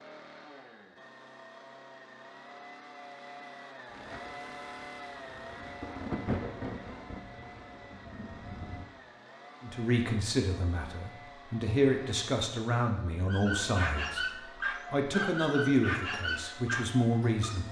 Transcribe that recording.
To reconsider the matter and to hear it discussed around me on all sides, I took another view of the case, which was more reasonable.